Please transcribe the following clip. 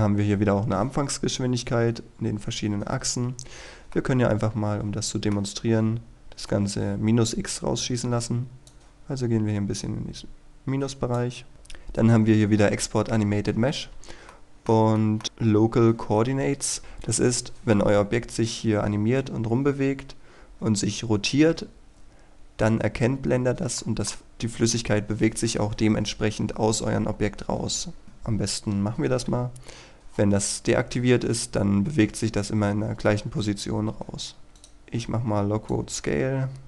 Haben wir hier wieder auch eine Anfangsgeschwindigkeit in den verschiedenen Achsen. Wir können ja einfach mal, um das zu demonstrieren, das Ganze -x rausschießen lassen. Also gehen wir hier ein bisschen in diesen Minusbereich. Dann haben wir hier wieder Export Animated Mesh und Local Coordinates. Das ist, wenn euer Objekt sich hier animiert und rumbewegt und sich rotiert, dann erkennt Blender das und die Flüssigkeit bewegt sich auch dementsprechend aus eurem Objekt raus. Am besten machen wir das mal. Wenn das deaktiviert ist, dann bewegt sich das immer in der gleichen Position raus. Ich mache mal Lockrode Scale